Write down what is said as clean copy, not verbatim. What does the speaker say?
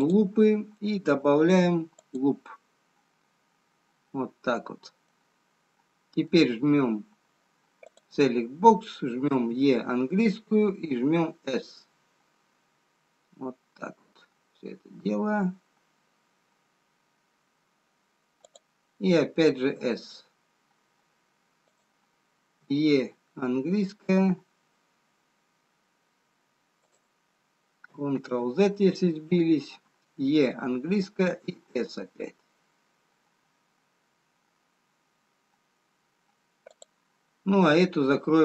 лупы и добавляем луп. Вот так вот. Теперь жмем Select Box, жмем E английскую и жмем S. Вот так вот. Все это дело. И опять же S. E английская. Ctrl-Z, если сбились. E английская и S опять. Ну а эту закроем.